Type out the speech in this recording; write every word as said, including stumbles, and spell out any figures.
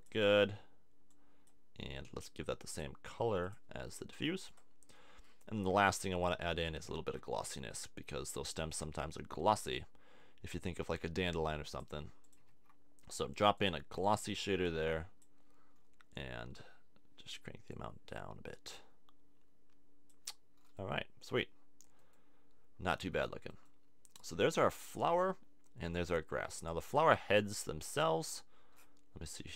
Good. And let's give that the same color as the diffuse. And the last thing I want to add in is a little bit of glossiness, because those stems sometimes are glossy if you think of like a dandelion or something. So drop in a glossy shader there and just crank the amount down a bit. Alright, sweet. Not too bad looking. So there's our flower and there's our grass. Now the flower heads themselves, let me see